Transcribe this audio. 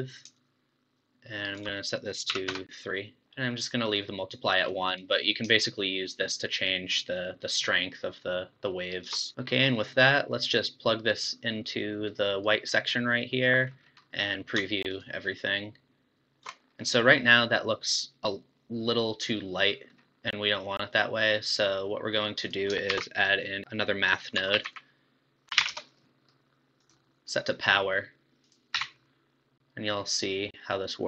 and I'm going to set this to 3. And I'm just going to leave the multiply at 1, but you can basically use this to change the strength of the waves. Okay, and with that, let's just plug this into the white section right here and preview everything. And so right now that looks a little too light, and we don't want it that way. So what we're going to do is add in another math node, set to power, and you'll see how this works.